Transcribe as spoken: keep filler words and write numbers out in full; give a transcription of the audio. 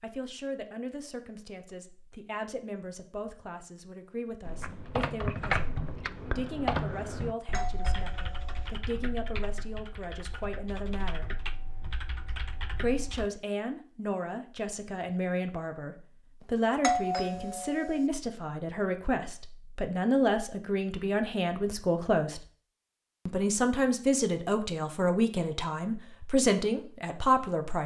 I feel sure that under the circumstances, the absent members of both classes would agree with us if they were present. Digging up a rusty old hatchet is nothing, but digging up a rusty old grudge is quite another matter. Grace chose Anne, Nora, Jessica, and Marion Barber, the latter three being considerably mystified at her request, but nonetheless agreeing to be on hand when school closed. The company sometimes visited Oakdale for a week at a time, presenting, at popular prices,